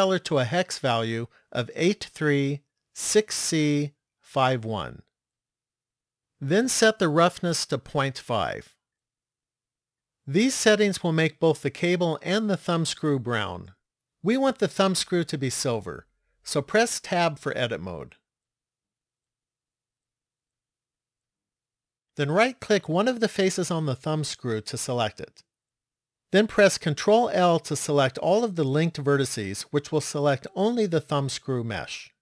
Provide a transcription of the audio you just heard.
to a hex value of 836C51. Then set the roughness to 0.5. These settings will make both the cable and the thumb screw brown. We want the thumb screw to be silver, so press Tab for edit mode. Then right-click one of the faces on the thumb screw to select it. Then press Ctrl-L to select all of the linked vertices, which will select only the thumb screw mesh.